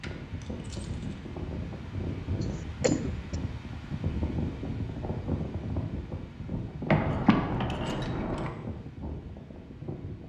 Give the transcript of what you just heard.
(no speech)